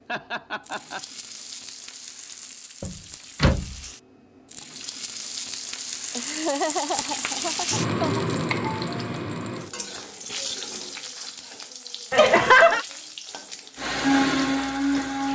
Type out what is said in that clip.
(no speech)